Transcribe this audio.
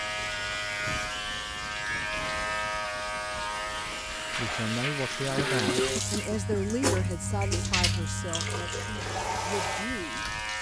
We shall know what we are about. And as their leader had satisfied herself what she would do